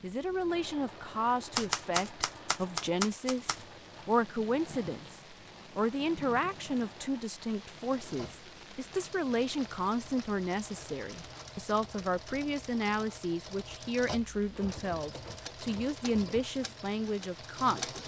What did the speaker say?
Is it a relation of cause to effect, of genesis, or a coincidence, or the interaction of two distinct forces? Is this relation constant or necessary? Results of our previous analyses which here intrude themselves, to use the ambitious language of Kant,